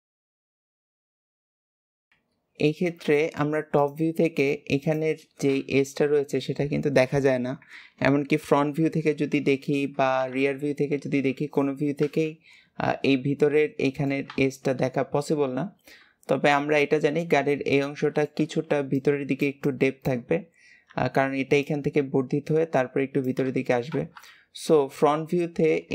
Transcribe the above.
এই ক্ষেত্রে আমরা টপ ভিউ থেকে এখানের যে এজটা রয়েছে সেটা কিন্তু দেখা যায় না, এমনকি ফ্রন্ট ভিউ থেকে যদি দেখি বা রিয়ার ভিউ থেকে যদি দেখি কোনো ভিউ থেকেই এই ভিতরের এইখানের এজটা দেখা পসিবল না। তবে আমরা এটা জানি গাড়ির এই অংশটা কিছুটা ভিতরের দিকে একটু ডেপ থাকবে, কারণ এটা এখান থেকে বর্ধিত হয়ে তারপর একটু ভিতরের দিকে আসবে। সো ফ্রন্ট ভিউতে